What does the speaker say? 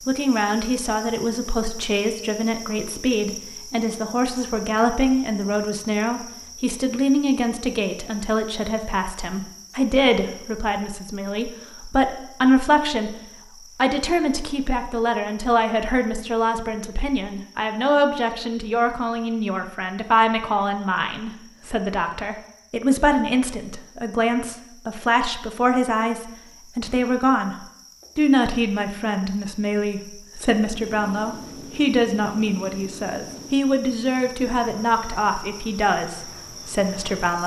Looking round, he saw that it was a post-chaise driven at great speed, and as the horses were galloping and the road was narrow, he stood leaning against a gate until it should have passed him. "I did," replied Mrs. Maylie, "but, on reflection, I determined to keep back the letter until I had heard Mr. Losburn's opinion." "I have no objection to your calling in your friend, if I may call in mine," said the doctor. It was but an instant, a glance, a flash before his eyes, and they were gone. "Do not heed my friend, Miss Maylie," said Mr. Brownlow. "He does not mean what he says." "He would deserve to have it knocked off if he does," said Mr. Brownlow.